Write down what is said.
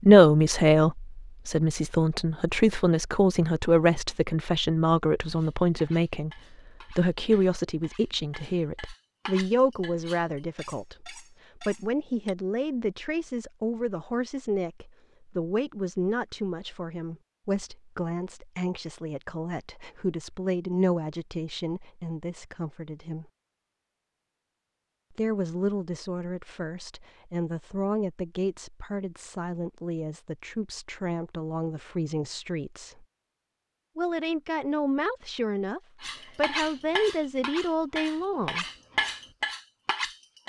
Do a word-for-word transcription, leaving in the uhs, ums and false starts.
"No, Miss Hale," said Missus Thornton, her truthfulness causing her to arrest the confession Margaret was on the point of making, though her curiosity was itching to hear it. The yoke was rather difficult, but when he had laid the traces over the horse's neck, the weight was not too much for him. West glanced anxiously at Colette, who displayed no agitation, and this comforted him. There was little disorder at first, and the throng at the gates parted silently as the troops tramped along the freezing streets. "Well, it ain't got no mouth, sure enough. But how then does it eat all day long?"